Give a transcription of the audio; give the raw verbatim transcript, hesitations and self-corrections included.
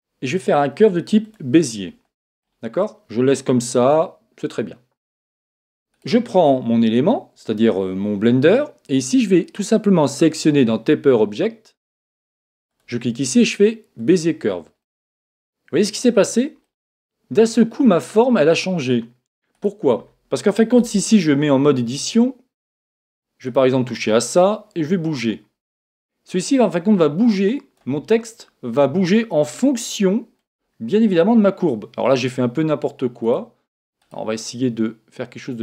et je vais faire un curve de type Bézier. D'accord? Je laisse comme ça, c'est très bien. Je prends mon élément, c'est-à-dire mon Blender, et ici je vais tout simplement sélectionner dans Taper Object. Je clique ici et je fais Bézier Curve. Vous voyez ce qui s'est passé? D'un seul coup, ma forme, elle a changé. Pourquoi? Parce qu'en fin de compte, si ici je mets en mode édition, je vais par exemple toucher à ça et je vais bouger. Celui-ci, en fin de compte, va bouger, mon texte va bouger en fonction, bien évidemment, de ma courbe. Alors là, j'ai fait un peu n'importe quoi. Alors, on va essayer de faire quelque chose de